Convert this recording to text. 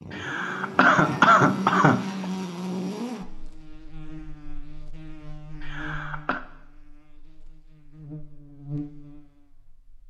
(no speech)